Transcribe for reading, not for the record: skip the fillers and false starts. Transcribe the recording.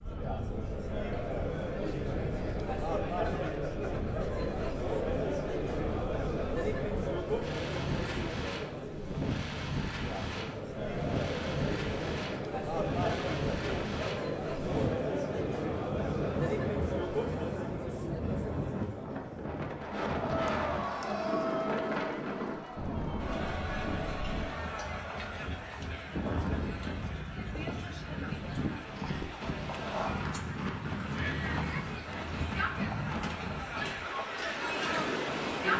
(no speech)